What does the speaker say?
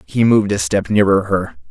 He moved a step nearer her.